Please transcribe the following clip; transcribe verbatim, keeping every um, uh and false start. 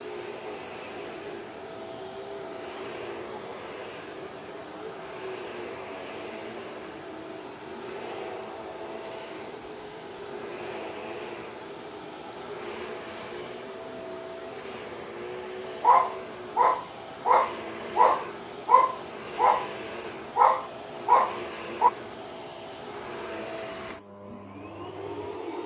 (no speech)